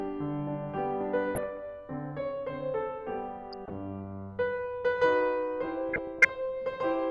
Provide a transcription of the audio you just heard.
(no speech)